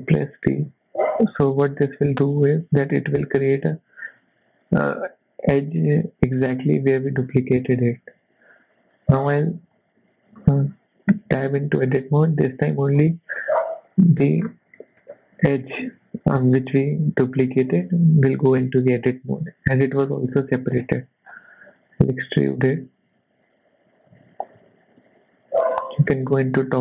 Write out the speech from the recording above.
press T. So what this will do is that it will create a edge exactly where we duplicated it. Now I'll dive into edit mode. This time only the edge which we duplicated will go into the edit mode, and it was also separated. I'll extrude it. You can go into top